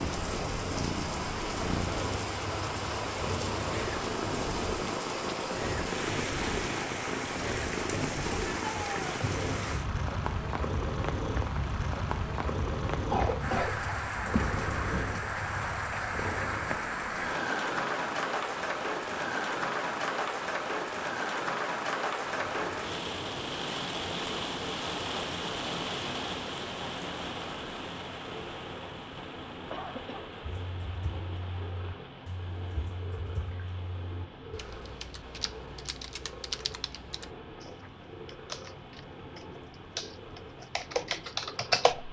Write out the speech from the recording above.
(no speech)